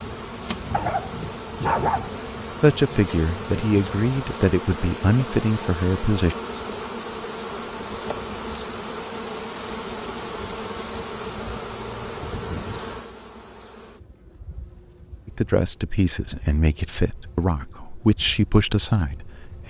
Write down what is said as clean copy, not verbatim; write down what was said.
such a figure that he agreed that it would be unfitting for her position. Take the dress to pieces and make it fit the rock, which she pushed aside,